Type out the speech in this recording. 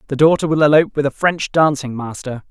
The daughter will elope with a French dancing master.